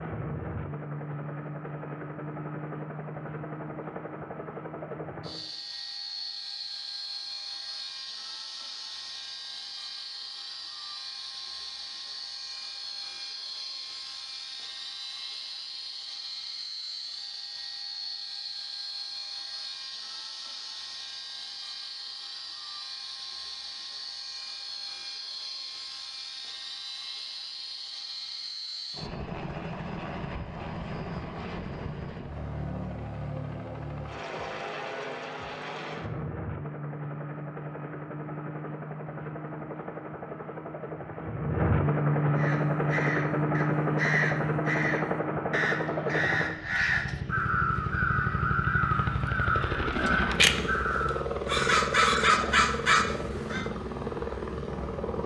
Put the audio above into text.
(no speech)